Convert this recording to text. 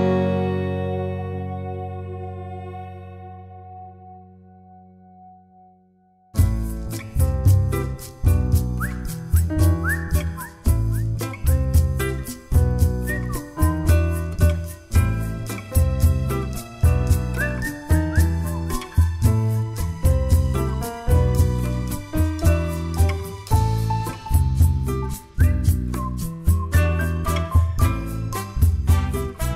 (no speech)